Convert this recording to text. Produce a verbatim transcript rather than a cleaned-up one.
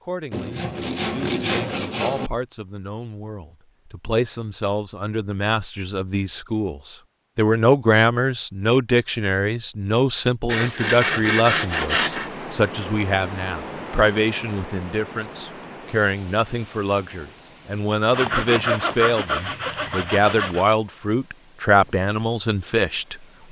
Accordingly, from all parts of the known world to place themselves under the masters of these schools. There were no grammars, no dictionaries, no simple introductory lesson books, such as we have now. Privation with indifference, caring nothing for luxuries, and when other provisions failed them, they gathered wild fruit, trapped animals, and fished.